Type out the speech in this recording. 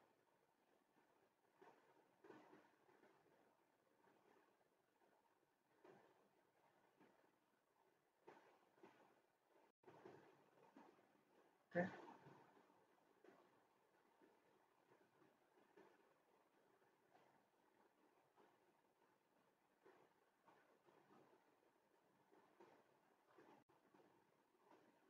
Okay.